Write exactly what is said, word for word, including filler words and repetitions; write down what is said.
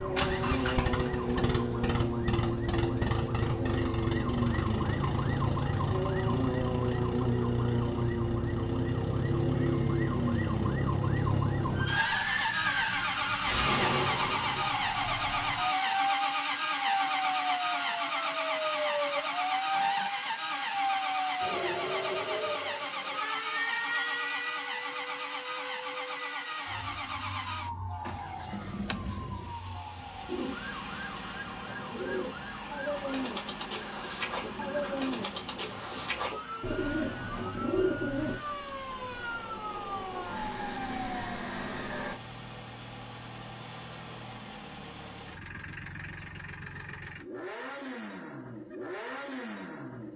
(no speech)